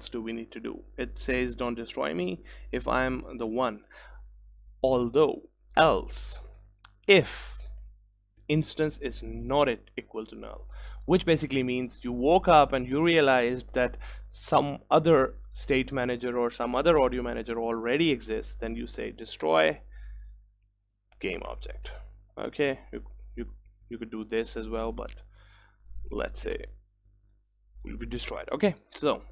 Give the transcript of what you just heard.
do we need to do? It says don't destroy me if I'm the one, although, else, if instance is not equal to null, which basically means you woke up and you realized that some other state manager or some other audio manager already exists. Then you say destroy game object. Okay, you could do this as well, but let's say we destroy it. Okay, so